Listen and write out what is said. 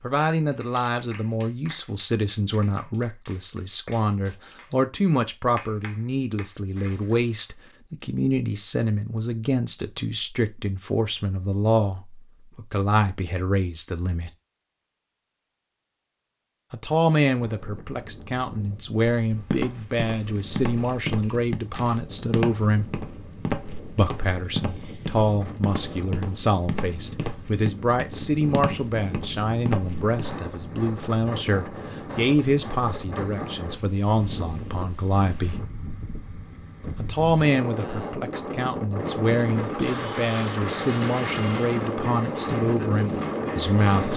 providing that the lives of the more useful citizens were not recklessly squandered or too much property needlessly laid waste. The community sentiment was against a too strict enforcement of the law, but Calliope had raised the limit. A tall man with a perplexed countenance, wearing a big badge with City Marshal engraved upon it, stood over him. Buck Patterson, tall, muscular, and solemn-faced, with his bright City Marshal badge shining on the breast of his blue flannel shirt, gave his posse directions for the onslaught upon Calliope. A tall man with a perplexed countenance, wearing a big badge with City Marshal engraved upon it, stood over him, his mouth